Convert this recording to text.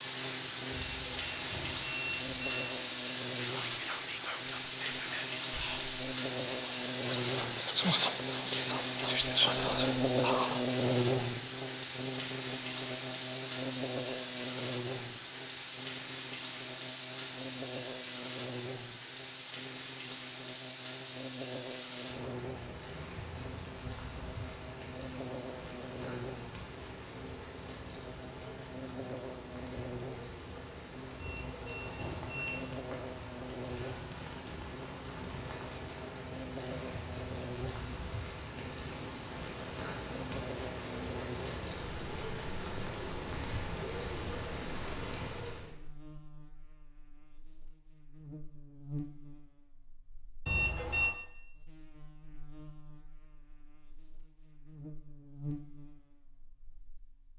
(no speech)